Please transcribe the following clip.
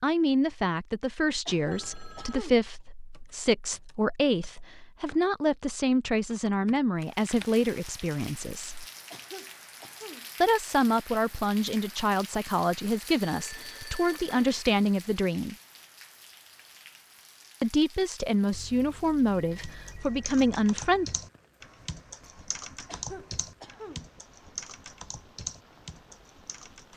I mean the fact that the first years, to the 5th, 6th, or 8th, have not left the same traces in our memory as have later experiences. Let us sum up what our plunge into child psychology has given us toward the understanding of the dream. The deepest and most uniform motive for becoming unfriendly